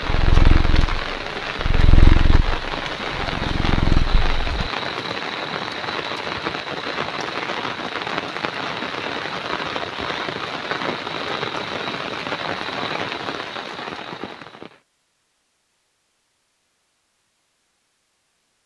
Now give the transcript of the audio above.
(no speech)